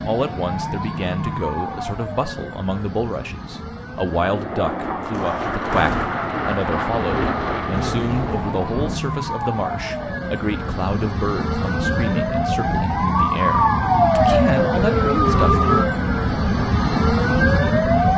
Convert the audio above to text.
All at once there began to go a sort of bustle among the bulrushes. A wild duck flew up with a quack, another followed, and soon over the whole surface of the marsh a great cloud of birds hung screaming and circling in the air. "What can all that green stuff mean?"